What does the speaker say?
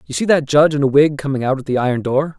You see that judge in a wig coming out at the iron door?